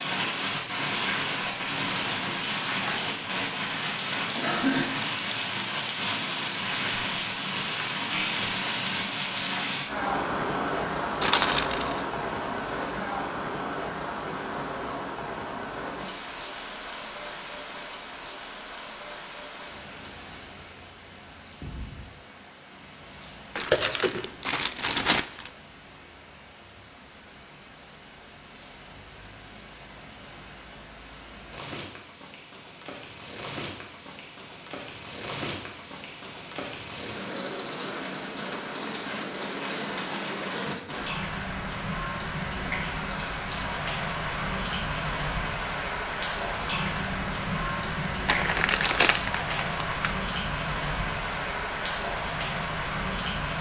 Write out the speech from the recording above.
(no speech)